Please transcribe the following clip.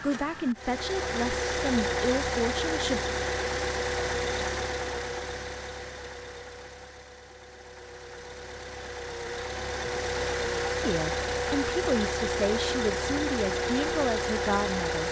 Go back and fetch it, lest some ill fortune should... And people used to say she would soon be as beautiful as her godmother.